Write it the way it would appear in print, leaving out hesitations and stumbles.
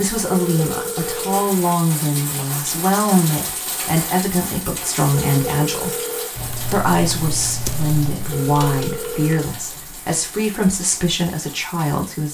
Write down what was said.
This was Alima, a tall, long-limbed lass, well-knit, and evidently both strong and agile. Her eyes were splendid, wide, fearless, as free from suspicion as a child's who is